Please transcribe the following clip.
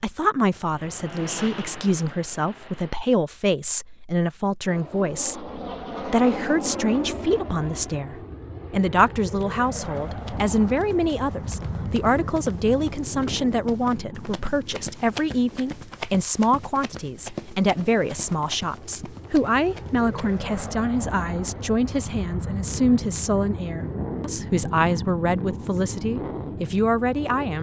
"I thought my father," said Lucy, excusing herself, with a pale face and in a faltering voice, "that I heard strange feet upon the stair." In the doctor's little household, as in very many others, the articles of daily consumption that were wanted were purchased every evening in small quantities and at various small shops. Who Malicorne cast down his eyes, joined his hands, and assumed his sullen air. Whose eyes were red with felicity. "If you are ready, I am."